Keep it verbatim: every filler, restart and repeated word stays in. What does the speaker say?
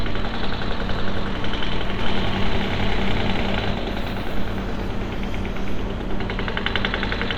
(no speech)